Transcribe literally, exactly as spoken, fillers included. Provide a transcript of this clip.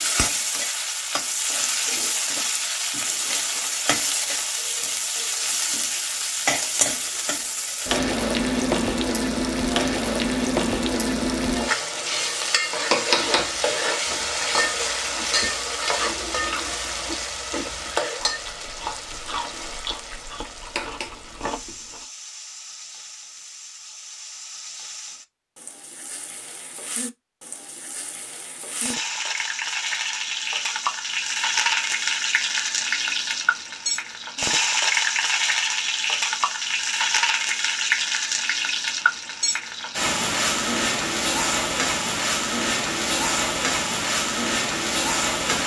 (no speech)